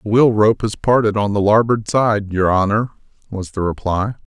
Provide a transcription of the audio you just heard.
"Wheel rope is parted on the larboard side, Your Honor," was the reply.